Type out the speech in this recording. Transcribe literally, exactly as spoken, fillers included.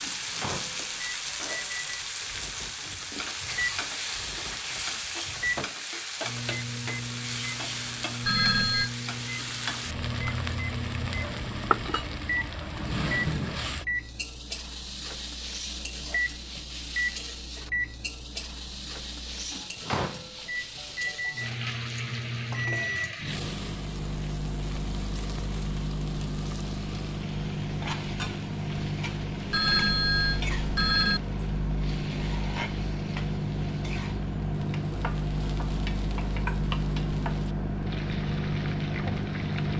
(no speech)